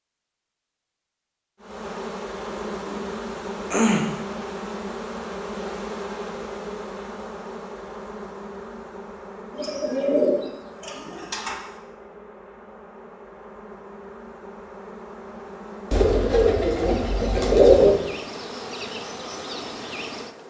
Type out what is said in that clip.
(no speech)